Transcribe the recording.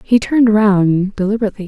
He turned round deliberately.